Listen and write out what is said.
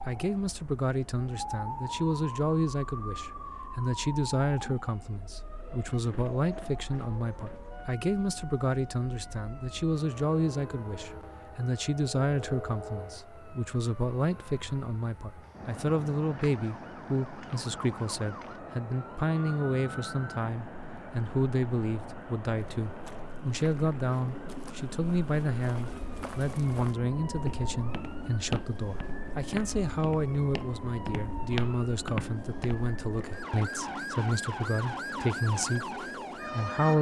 I gave Mr. Bugatti to understand that she was as jolly as I could wish, and that she desired her compliments, which was a polite fiction on my part. I gave Mr. Bugatti to understand that she was as jolly as I could wish, and that she desired her compliments, which was a polite fiction on my part. I thought of the little baby who, Mrs. Creakle said, had been pining away for some time, and who, they believed, would die too. When she had got down, she took me by the hand, led me wandering into the kitchen, and shut the door. I can't say how I knew it was my dear mother's coffin that they went to look at. Mates, said Mr. Bugatti, taking a seat, and how